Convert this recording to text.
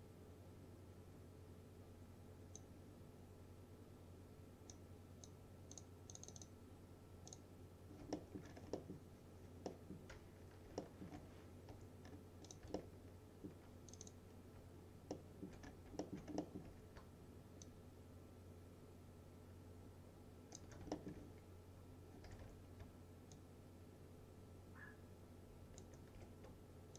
(no speech)